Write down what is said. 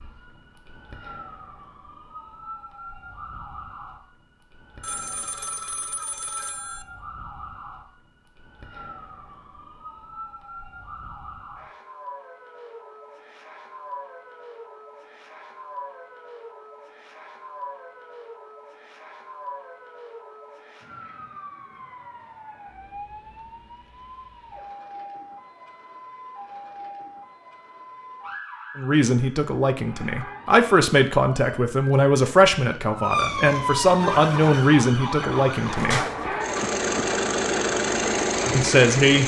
Reason he took a liking to me. I first made contact with him when I was a freshman at Calvada, and for some unknown reason he took a liking to me. He says, hey,